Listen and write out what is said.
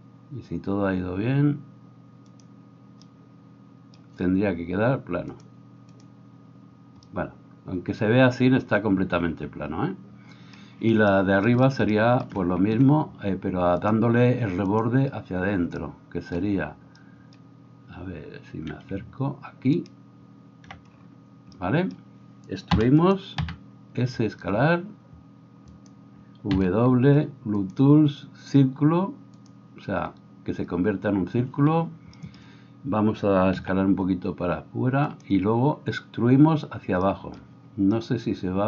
Y si todo ha ido bien, tendría que quedar plano. Bueno, aunque se vea así, no está completamente plano, ¿eh? Y la de arriba sería pues lo mismo, pero dándole el reborde hacia adentro, que sería, a ver si me acerco aquí, ¿vale? Extruimos, S escalar, W, Blue Tools, círculo, o sea, que se convierta en un círculo. Vamos a escalar un poquito para afuera y luego extruimos hacia abajo. No sé si se va